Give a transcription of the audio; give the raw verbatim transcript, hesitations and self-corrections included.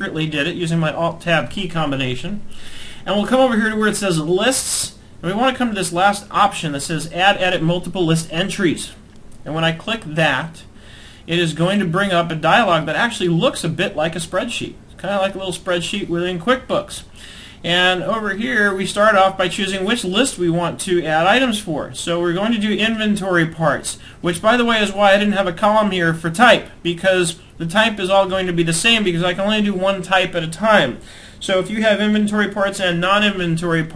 did it using my Alt-Tab key combination. And we'll come over here to where it says Lists, and we want to come to this last option that says Add, Edit Multiple List Entries. And when I click that, it is going to bring up a dialog that actually looks a bit like a spreadsheet. It's kind of like a little spreadsheet within QuickBooks. And over here, we start off by choosing which list we want to add items for. So we're going to do inventory parts, which, by the way, is why I didn't have a column here for type, because the type is all going to be the same because I can only do one type at a time. So if you have inventory parts and non-inventory parts,